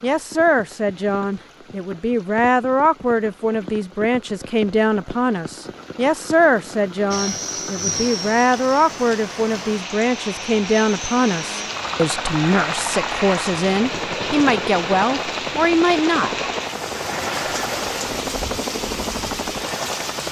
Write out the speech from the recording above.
"Yes, sir," said John. "It would be rather awkward if one of these branches came down upon us." "Yes, sir," said John. "It would be rather awkward if one of these branches came down upon us." "Was to nurse sick horses in. He might get well, or he might not."